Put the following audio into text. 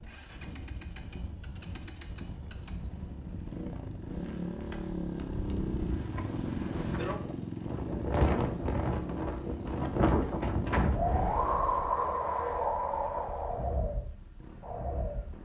(no speech)